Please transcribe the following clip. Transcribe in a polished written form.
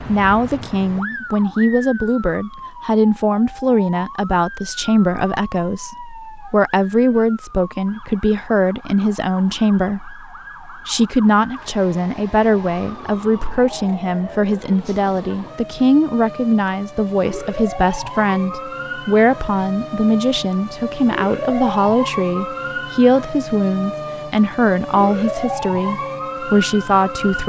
Now the king, when he was a bluebird, had informed Florina about this chamber of echoes, where every word spoken could be heard in his own chamber. She could not have chosen a better way of reproaching him for his infidelity. The king recognized the voice of his best friend, whereupon the magician took him out of the hollow tree, healed his wounds, and heard all his history, where she saw 2